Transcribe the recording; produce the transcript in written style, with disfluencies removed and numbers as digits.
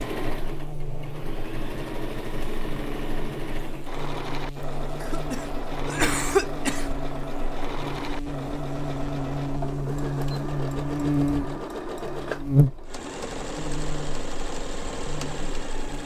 (no speech)